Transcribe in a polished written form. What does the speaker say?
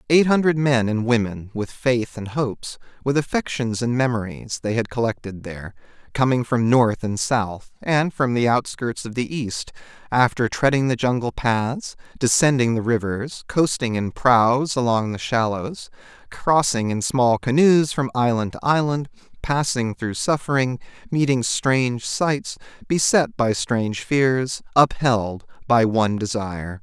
800 men and women with faith and hopes, with affections and memories they had collected there, coming from north and south, and from the outskirts of the east, after treading the jungle paths, descending the rivers, coasting in prows along the shallows, crossing in small canoes from island to island, passing through suffering, meeting strange sights, beset by strange fears, upheld by one desire.